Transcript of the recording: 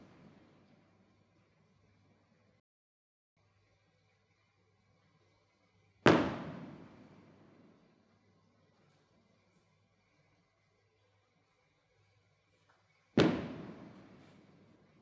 (no speech)